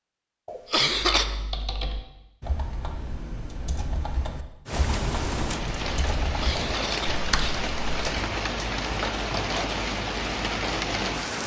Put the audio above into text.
(no speech)